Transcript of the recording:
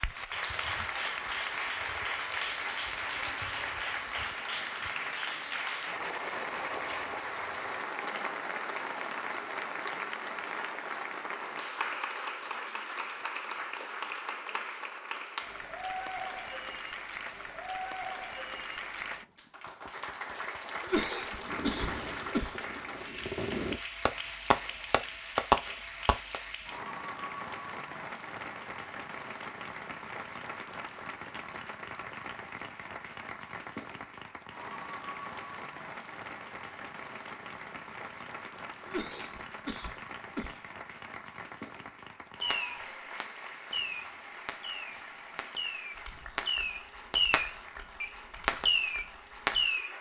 (no speech)